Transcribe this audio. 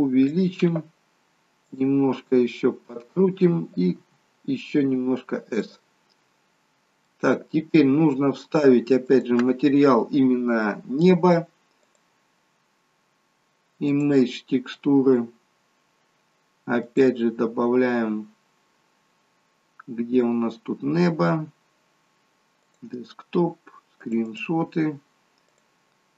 увеличим, немножко еще подкрутим и еще немножко S. Так, теперь нужно вставить опять же материал именно небо. Image текстуры. Опять же добавляем, где у нас тут небо. Десктоп, скриншоты.